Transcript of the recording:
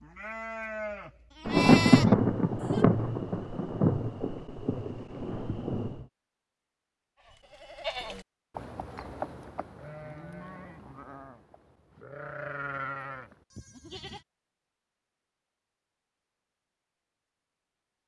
(no speech)